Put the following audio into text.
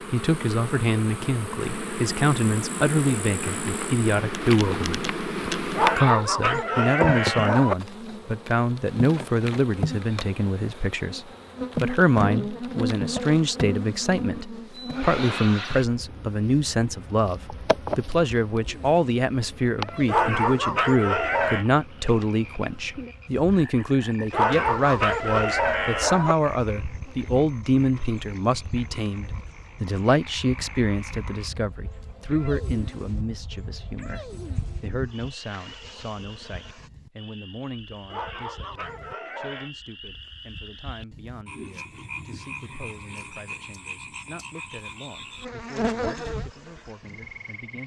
He took his offered hand mechanically, his countenance utterly vacant with idiotic bewilderment. Carl said he not only saw no one, but found that no further liberties had been taken with his pictures. But her mind was in a strange state of excitement, partly from the presence of a new sense of love, the pleasure of which all the atmosphere of grief into which it grew could not totally quench. The only conclusion they could yet arrive at was that somehow or other the old demon painter must be tamed. The delight she experienced at the discovery threw her into a mischievous humor. They heard no sound, saw no sight, and when the morning dawned, they sat down, chilled and stupid, and for the time beyond fear, to seek repose in their private chambers, not looked at it long, before she parted the tip of her forefinger and began